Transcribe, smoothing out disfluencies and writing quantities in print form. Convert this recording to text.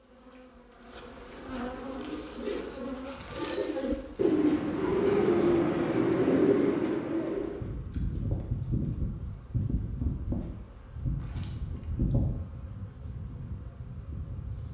(no speech)